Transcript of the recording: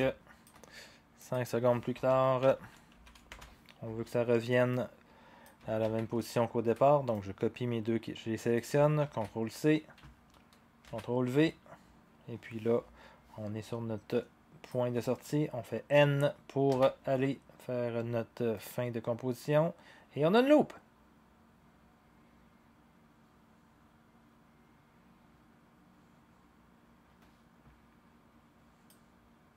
5 secondes plus tard, on veut que ça revienne à la même position qu'au départ. Donc je copie mes deux, je les sélectionne, CTRL-C, CTRL-V. Et puis là, on est sur notre point de sortie. On fait N pour aller faire notre fin de composition. Et on a une loupe.